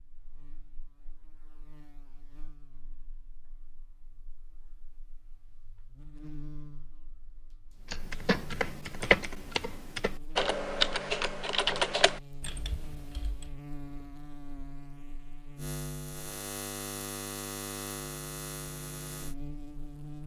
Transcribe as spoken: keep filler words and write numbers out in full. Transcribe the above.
(no speech)